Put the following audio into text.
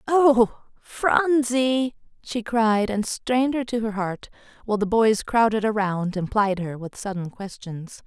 "Oh, Phronsie!" she cried, and strained her to her heart, while the boys crowded around and plied her with sudden questions.